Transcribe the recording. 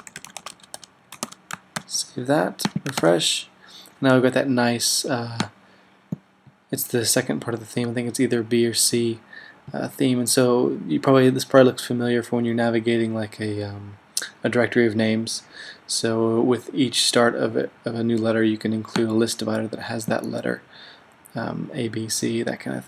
Save that, refresh. Now we've got that nice, it's the second part of the theme. I think it's either B or C theme, and so this probably looks familiar for when you're navigating like a directory of names. So with each start of a new letter, you can include a list divider that has that letter, A, B, C, that kind of thing.